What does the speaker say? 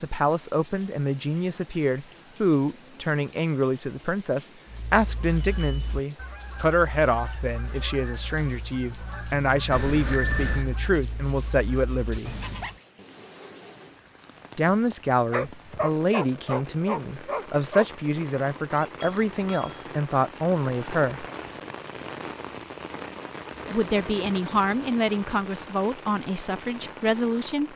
the palace opened and the genius appeared, who, turning angrily to the princess, asked indignantly, "Cut her head off, then, if she is a stranger to you, and I shall believe you are speaking the truth, and will set you at liberty." Down this gallery a lady came to meet me, of such beauty that I forgot everything else, and thought only of her. Would there be any harm in letting Congress vote on a suffrage resolution?